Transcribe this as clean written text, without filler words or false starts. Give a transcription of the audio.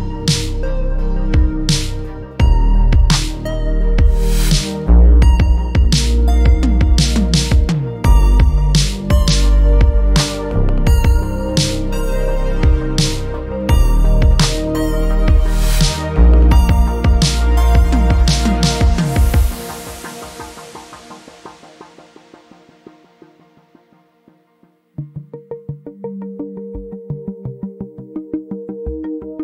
(no speech)